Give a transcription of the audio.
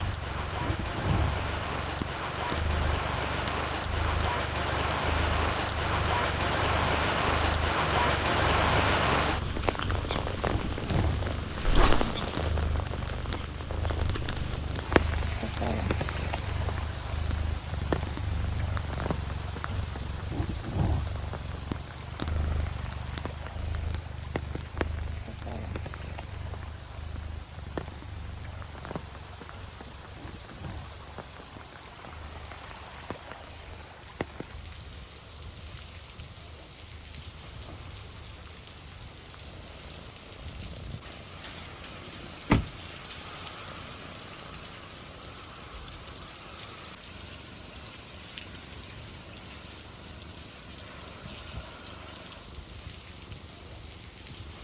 (no speech)